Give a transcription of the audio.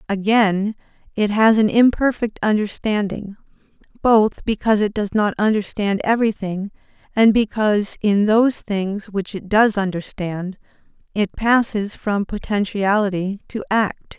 Again, it has an imperfect understanding, both because it does not understand everything, and because in those things which it does understand, it passes from potentiality to act.